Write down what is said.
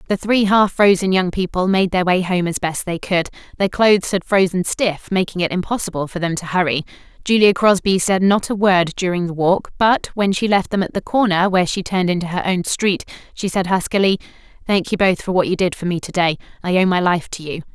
The 3 half-frozen young people made their way home as best they could. Their clothes had frozen stiff, making it impossible for them to hurry. Julia Crosby said not a word during the walk, but when she left them at the corner where she turned into her own street, she said huskily, "Thank you both for what you did for me today. I owe my life to you."